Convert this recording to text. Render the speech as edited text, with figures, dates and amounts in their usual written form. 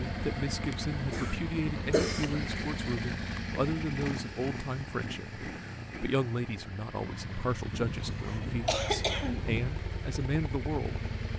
that Miss Gibson had repudiated any feelings towards Reuben other than those of old-time friendship. But young ladies are not always impartial judges of their own feelings, and, as a man of the world,